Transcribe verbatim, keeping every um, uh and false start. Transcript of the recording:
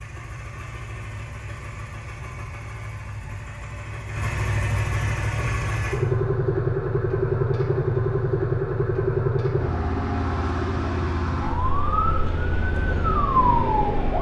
(no speech)